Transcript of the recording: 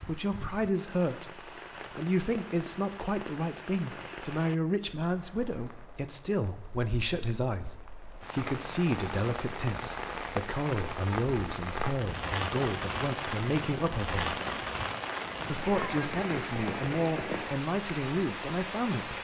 but your pride is hurt, and you think it's not quite the right thing to marry a rich man's widow. Yet still, when he shut his eyes, he could see the delicate tints, the coral and rose and pearl and gold that went to the making up of him. I thought you were sending for me a more enlightening move than I found it.